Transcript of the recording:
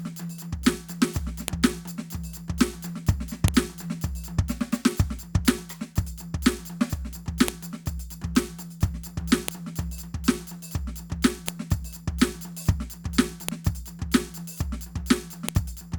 (no speech)